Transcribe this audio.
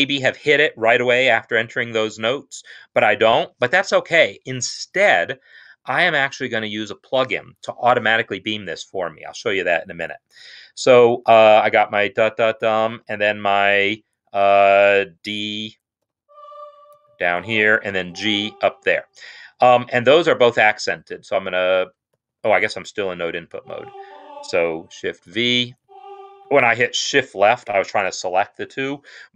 have hit it right away after entering those notes, but I don't. But that's okay. Instead, I am actually going to use a plugin to automatically beam this for me. I'll show you that in a minute. So I got my dum and then my D down here and then G up there. And those are both accented. So I'm going to, I guess I'm still in note input mode. So Shift V. When I hit Shift left, I was trying to select the two,